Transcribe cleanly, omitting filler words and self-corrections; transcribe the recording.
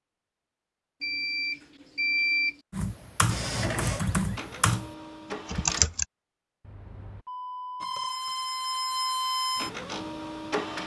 (no speech)